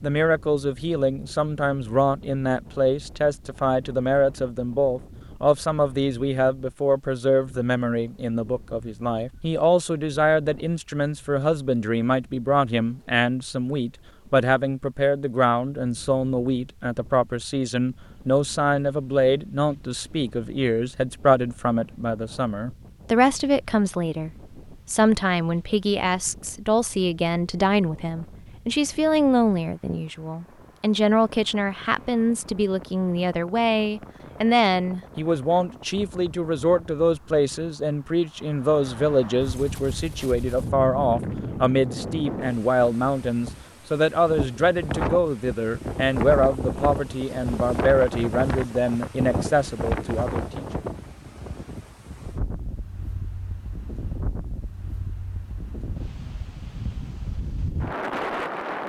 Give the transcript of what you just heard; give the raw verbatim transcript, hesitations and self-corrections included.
The miracles of healing sometimes wrought in that place testify to the merits of them both. Of some of these we have before preserved the memory in the book of his life. He also desired that instruments for husbandry might be brought him, and some wheat, but having prepared the ground and sown the wheat at the proper season, no sign of a blade, not to speak of ears, had sprouted from it by the summer. The rest of it comes later, sometime when Piggy asks Dulcie again to dine with him, and she's feeling lonelier than usual. And General Kitchener happens to be looking the other way, and then... He was wont chiefly to resort to those places and preach in those villages which were situated afar off, amid steep and wild mountains, so that others dreaded to go thither, and whereof the poverty and barbarity rendered them inaccessible to other teachers.